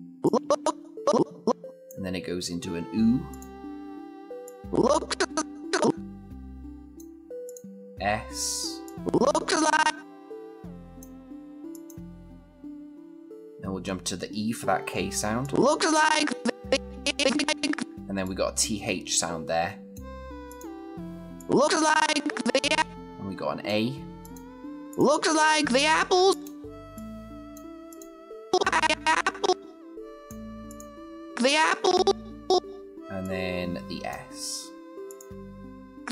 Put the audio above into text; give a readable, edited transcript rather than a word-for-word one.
And then it goes into an oo. S. Then we'll jump to the E for that K sound. And then we got a TH sound there. And we got an A. Looks like the apples. The apple. And then the S.